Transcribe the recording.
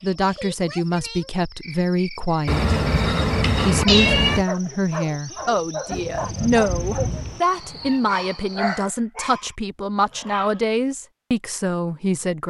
The doctor said you must be kept very quiet. He smoothed down her hair. Oh dear, no. That, in my opinion, doesn't touch people much nowadays. Speak so, he said